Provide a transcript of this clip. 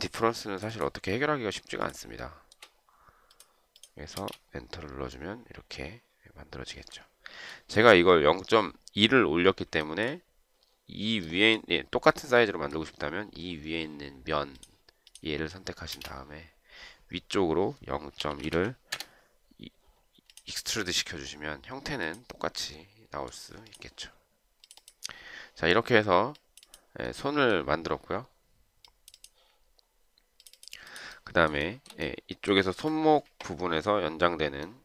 디퍼런스는 사실 어떻게 해결하기가 쉽지가 않습니다. 그래서 엔터를 눌러주면 이렇게 만들어지겠죠. 제가 이걸 0.2를 올렸기 때문에 이 위에 똑같은 사이즈로 만들고 싶다면 이 위에 있는 면 얘를 선택하신 다음에 위쪽으로 0.1을 익스트루드 시켜주시면 형태는 똑같이 나올 수 있겠죠. 자, 이렇게 해서 손을 만들었고요. 그 다음에 이쪽에서 손목 부분에서 연장되는